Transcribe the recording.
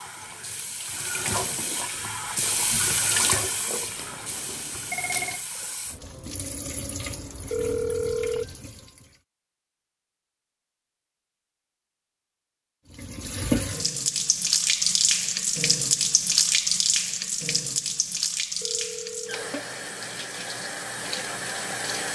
(no speech)